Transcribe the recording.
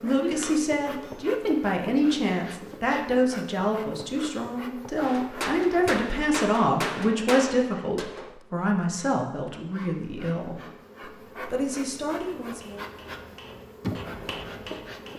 Lucas, he said, do you think by any chance that dose of jalap was too strong? Still, I endeavored to pass it off, which was difficult, for I myself felt really ill. But as he started once more,